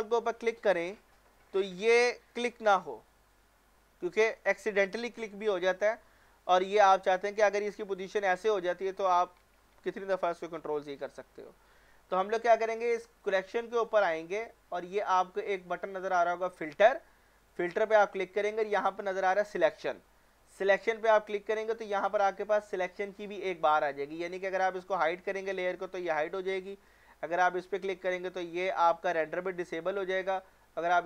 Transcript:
के ऊपर क्लिक करें तो ये क्लिक ना हो, क्योंकि एक्सीडेंटली क्लिक भी हो जाता है, और ये आप चाहते हैं कि अगर इसकी पोजीशन ऐसे हो जाती है तो आप कितनी दफ़ा इसको कंट्रोल से कर सकते हो। तो हम लोग क्या करेंगे, इस करेक्शन के ऊपर आएंगे और ये आपको एक बटन नज़र आ रहा होगा फ़िल्टर, फ़िल्टर पे आप क्लिक करेंगे, यहाँ पर नज़र आ रहा है सिलेक्शन, सिलेक्शन पे आप क्लिक करेंगे तो यहाँ पर आपके पास सिलेक्शन की भी एक बार आ जाएगी, यानी कि अगर आप इसको हाइड करेंगे लेयर को तो ये हाइड हो जाएगी, अगर आप इस पर क्लिक करेंगे तो ये आपका रेंडर भी डिसेबल हो जाएगा, अगर आप